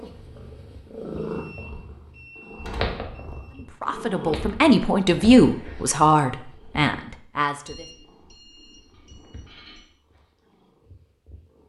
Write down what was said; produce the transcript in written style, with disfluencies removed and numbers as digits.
Unprofitable from any point of view was hard. And as to this...